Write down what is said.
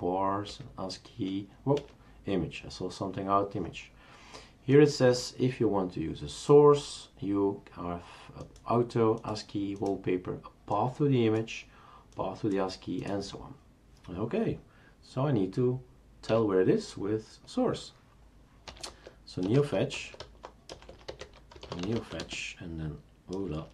bars, ASCII, image. I saw something out, image. Here it says if you want to use a source, you have auto, ASCII, wallpaper, a path to the image, path to the ASCII, and so on. Okay, so I need to tell where it is with source. So neofetch, and then OOLA